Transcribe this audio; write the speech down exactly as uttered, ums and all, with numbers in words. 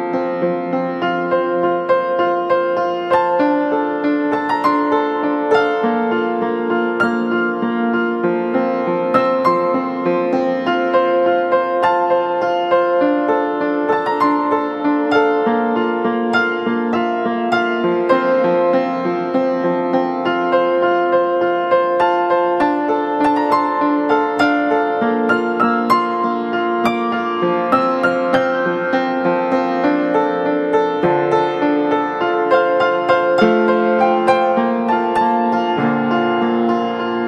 (no speech)